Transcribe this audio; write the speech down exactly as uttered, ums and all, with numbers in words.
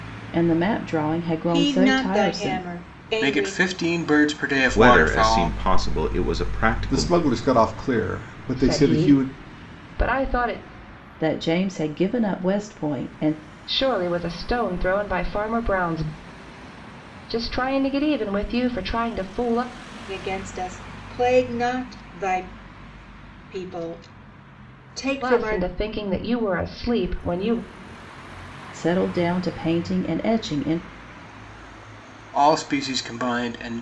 and the map drawing had grown Heed so not tiresome. Thy hammer. Make it fifteen birds per day of Whether, waterfowl. As seemed possible, it was a practical... The smugglers got off clear, but they said, said that he would... But I thought it... That James had given up West Point, and... Surely was a stone thrown by Farmer Brown's... Just trying to get even with you for trying to fool us against us. Plague not thy people. Take us into thinking that you were asleep when you... Settled down to painting and etching in... All species combined and